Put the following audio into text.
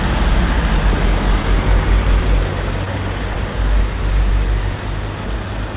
(no speech)